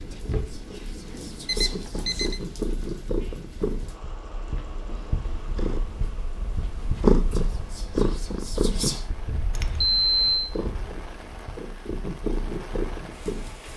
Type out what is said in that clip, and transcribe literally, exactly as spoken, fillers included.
(no speech)